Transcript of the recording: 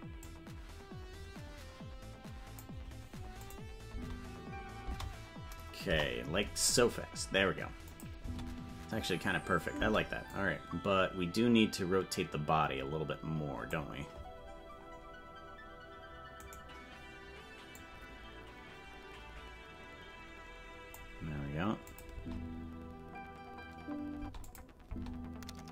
Okay, Lake Sofix. There we go. It's actually kind of perfect. I like that. Alright, but we do need to rotate the body a little bit more, don't we? There we go.